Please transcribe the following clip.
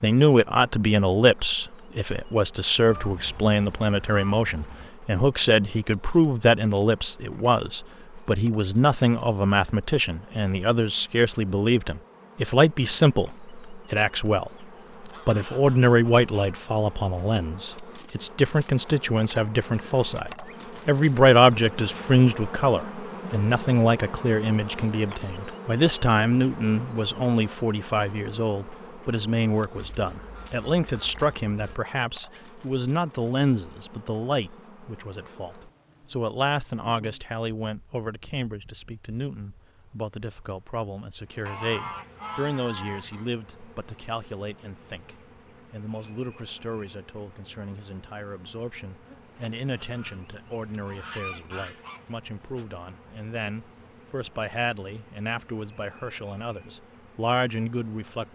They knew it ought to be an ellipse if it was to serve to explain the planetary motion, and Hooke said he could prove that an ellipse it was, but he was nothing of a mathematician, and the others scarcely believed him. If light be simple, it acts well, but if ordinary white light fall upon a lens, its different constituents have different foci. Every bright object is fringed with color, and nothing like a clear image can be obtained. By this time, Newton was only 45 years old, but his main work was done. At length it struck him that perhaps it was not the lenses, but the light which was at fault. So at last in August, Halley went over to Cambridge to speak to Newton about the difficult problem and secure his aid. During those years he lived but to calculate and think, and the most ludicrous stories are told concerning his entire absorption and inattention to ordinary affairs of life, much improved on, and then, first by Hadley and afterwards by Herschel and others, large and good reflectors